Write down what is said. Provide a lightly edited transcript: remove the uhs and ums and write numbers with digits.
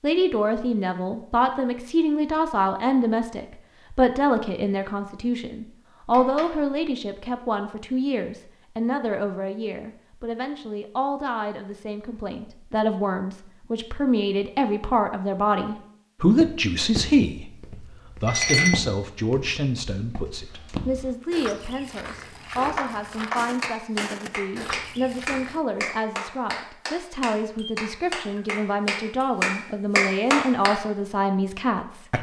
Lady Dorothy Neville thought them exceedingly docile and domestic, but delicate in their constitution, although her ladyship kept one for 2 years, another over a year, but eventually all died of the same complaint, that of worms, which permeated every part of their body. Who the deuce is he? Thus to himself George Shenstone puts it. Mrs. Lee of Penshurst also has some fine specimens of the breed, and of the same colours as described. This tallies with the description given by Mr. Darwin of the Malayan and also the Siamese cats.